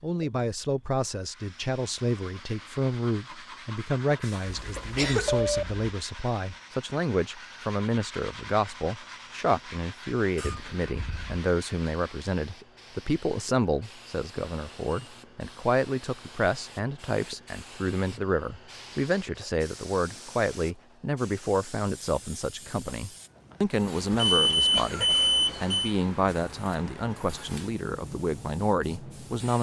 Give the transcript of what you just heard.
Only by a slow process did chattel slavery take firm root and become recognized as the leading source of the labor supply. Such language, from a minister of the gospel, shocked and infuriated the committee and those whom they represented. The people assembled, says Governor Ford, and quietly took the press and types and threw them into the river. We venture to say that the word quietly never before found itself in such company. Lincoln was a member of this body, and being by that time the unquestioned leader of the Whig minority, was nominated